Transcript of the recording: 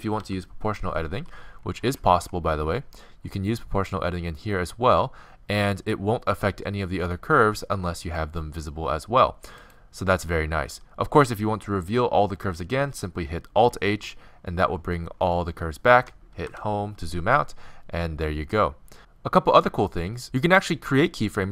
if you want to use proportional editing, which is possible by the way, you can use proportional editing in here as well, and it won't affect any of the other curves unless you have them visible as well. So that's very nice. Of course, if you want to reveal all the curves again, simply hit Alt-H, and that will bring all the curves back. Hit Home to zoom out, and there you go. A couple other cool things, you can actually create keyframes